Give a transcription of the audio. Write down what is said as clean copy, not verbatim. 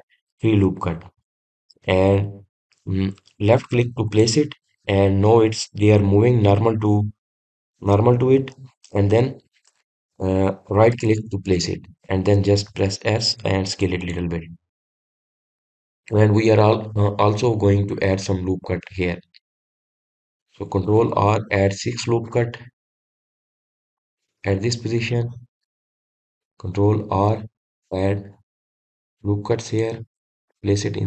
free loop cut. And left click to place it, and now they are moving normal to it, and then right click to place it, and then just press S and scale it a little bit. And we are also going to add some loop cut here. So Control R, add 6 loop cut at this position. Control R, add loop cuts here, place it in